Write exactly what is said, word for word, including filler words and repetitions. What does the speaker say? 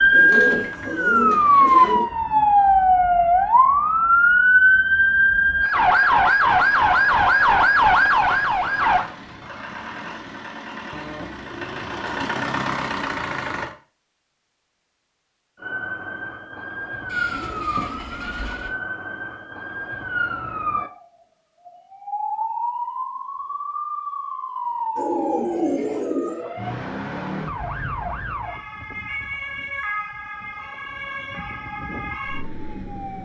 (no speech)